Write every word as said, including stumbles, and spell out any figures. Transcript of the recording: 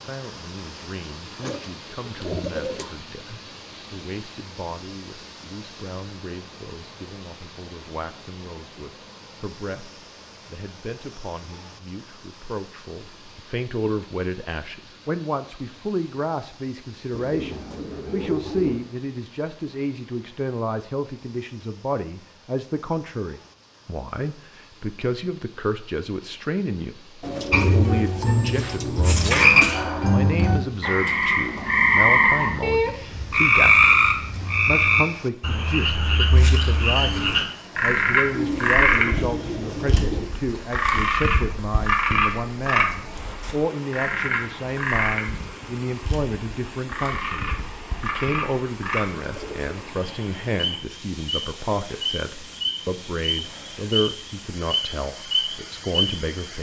silently in a dream, had she come to lament her death. Her wasted body, with loose brown grave clothes, giving off an odor of wax and rosewood. Her breath, that had bent upon him, mute, reproachful, a faint odor of wetted ashes. When once we fully grasp these considerations, we shall see that it is just as easy to externalize healthy conditions of body as the contrary. Why? Because you have the cursed Jesuit strain in you. Only it's injected the wrong way. My name is observed too. Malachi Mulligan. See Dactyl. Much conflict exists between different writers as to whether this duality results from the presence of two actually separate minds in the one man, or in the action of the same mind in the employment of different functions. He came over to the gun rest and, thrusting a hand into Stephen's upper pocket, said, but brayed, whether he could not tell, but scorned to beg her